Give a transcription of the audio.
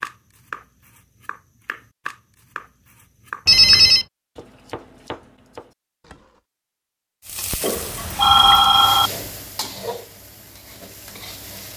(no speech)